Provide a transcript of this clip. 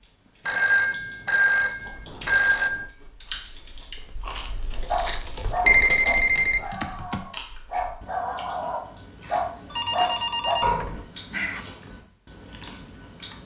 (no speech)